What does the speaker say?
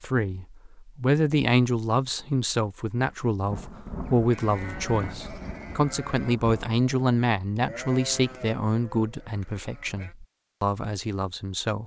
3. Whether the angel loves himself with natural love or with love of choice. Consequently, both angel and man naturally seek their own good and perfection, love as he loves himself.